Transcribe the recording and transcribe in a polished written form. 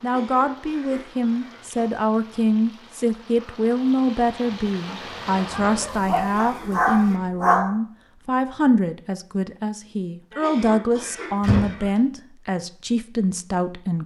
Now God be with him, said our king, sith it will no better be. I trust I have within my realm 500 as good as he. Earl Douglas on the bent, as chieftain stout and